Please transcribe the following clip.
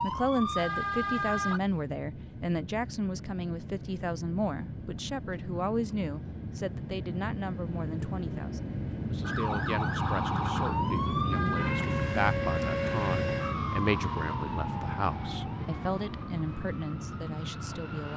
McClellan said that 50,000 men were there, and that Jackson was coming with 50,000 more, but Shepard, who always knew, said that they did not number more than 20,000. Mrs. Dale again expressed her certainty that the young ladies would be back by that time, and Major Brantley left the house. I felt it an impertinence that I should still be alive.